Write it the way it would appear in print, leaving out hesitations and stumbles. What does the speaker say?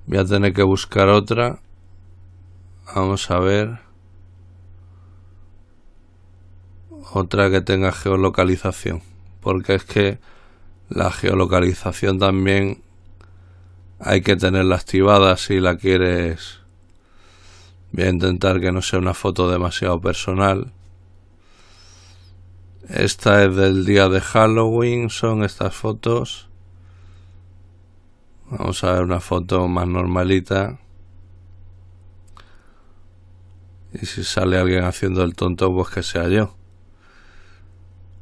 Voy a tener que buscar otra. Vamos a ver. Otra que tenga geolocalización. Porque es que la geolocalización también hay que tenerla activada si la quieres. Voy a intentar que no sea una foto demasiado personal. Esta es del día de Halloween, son estas fotos. Vamos a ver una foto más normalita. Y si sale alguien haciendo el tonto, pues que sea yo.